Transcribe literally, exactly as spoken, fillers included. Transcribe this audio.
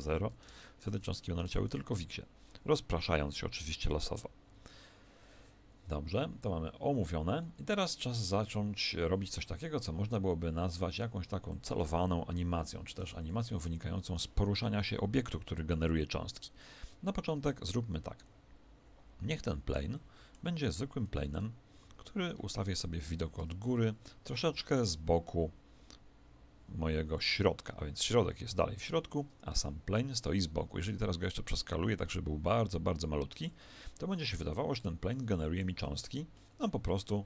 zero, wtedy cząstki będą leciały tylko w X, rozpraszając się oczywiście losowo. Dobrze, to mamy omówione i teraz czas zacząć robić coś takiego, co można byłoby nazwać jakąś taką celowaną animacją, czy też animacją wynikającą z poruszania się obiektu, który generuje cząstki. Na początek zróbmy tak. Niech ten plane będzie zwykłym planem, który ustawię sobie w widoku od góry, troszeczkę z boku mojego środka, a więc środek jest dalej w środku, a sam plane stoi z boku. Jeżeli teraz go jeszcze przeskaluję, tak żeby był bardzo, bardzo malutki, to będzie się wydawało, że ten plane generuje mi cząstki, no po prostu